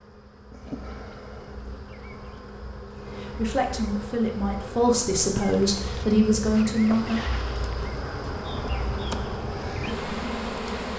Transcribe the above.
Reflecting that Philip might falsely suppose that he was going to